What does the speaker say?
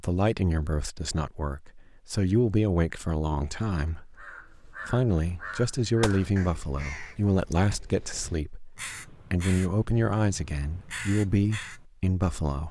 The light in your berth does not work, so you will be awake for a long time. Finally, just as you are leaving Buffalo, you will at last get to sleep, and when you open your eyes again, you will be in Buffalo.